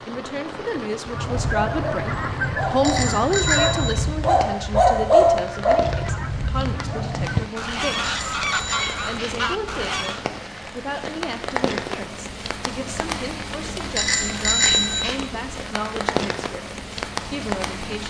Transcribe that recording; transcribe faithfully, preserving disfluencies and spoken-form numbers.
In return for the news, which Lestrade would bring, Holmes was always ready to listen with attention to the details of any case upon which the detective was engaged, and was able occasionally, without any active interference, to give some hint or suggestion drawn from his own vast knowledge and experience, even with impatience.